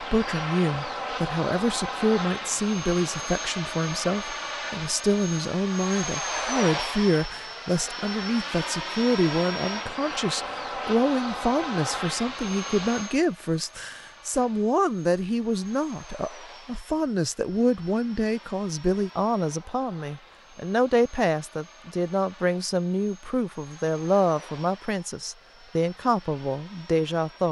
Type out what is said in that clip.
Bertram knew that however secure might seem Billy's affection for himself, there was still in his own mind a horrid fear lest underneath that security were an unconscious, growing fondness for something he could not give, for someone that he was not, a fondness that would one day cause Billy honors upon me, and no day passed that did not bring some new proof of their love for my princess, the incomparable Déjà Thorpe.